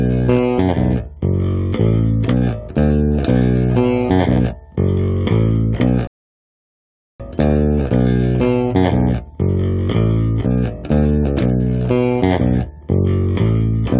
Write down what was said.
(no speech)